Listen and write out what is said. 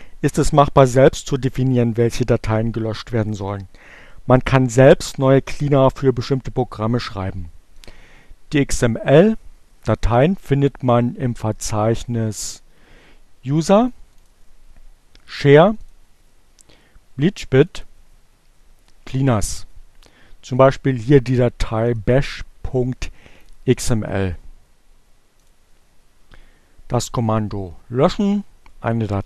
ist es machbar, selbst zu definieren, welche Dateien gelöscht werden sollen. Man kann selbst neue Cleaner für bestimmte Programme schreiben. Die XML-Dateien findet man im Verzeichnis User, Share, BleachBit, Cleaners. Zum Beispiel hier die Datei bash.xml. Das Kommando löschen eine Datei